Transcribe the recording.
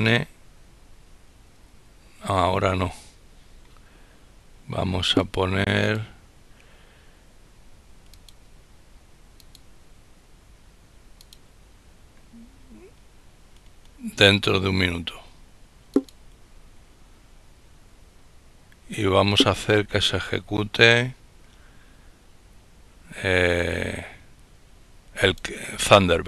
ahora no. Vamos a poner dentro de un minuto. Y vamos a hacer que se ejecute el Thunderbird.